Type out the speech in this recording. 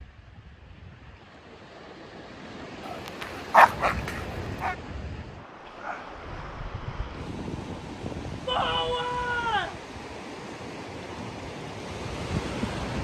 (no speech)